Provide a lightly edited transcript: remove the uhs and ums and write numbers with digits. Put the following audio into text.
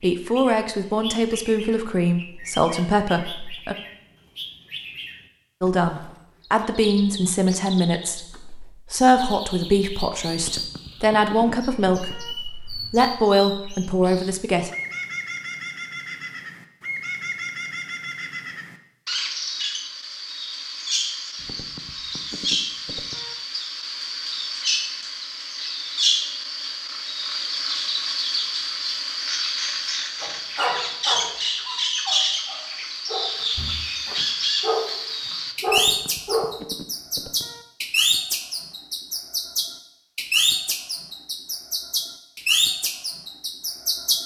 Beat 4 eggs with 1 tablespoonful of cream, salt and pepper. All done. Add the beans and simmer 10 minutes. Serve hot with a beef pot roast. Then add 1 cup of milk. Let boil and pour over the spaghetti.